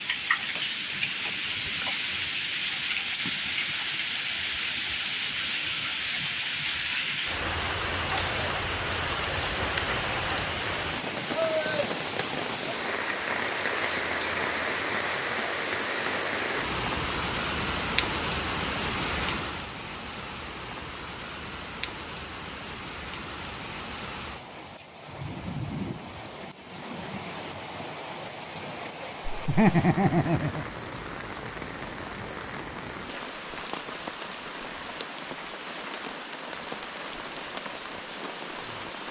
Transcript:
(no speech)